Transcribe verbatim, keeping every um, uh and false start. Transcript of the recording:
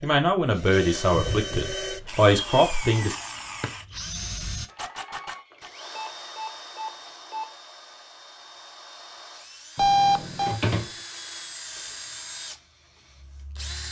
You may know when a bird is so afflicted by his crop being destroyed.